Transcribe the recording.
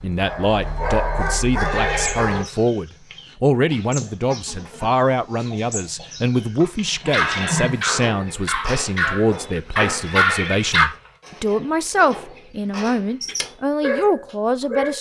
In that light, Dot could see the blacks hurrying forward. Already one of the dogs had far outrun the others, and with wolfish gait and savage sounds was pressing towards their place of observation. Do it myself, in a moment. Only your claws are better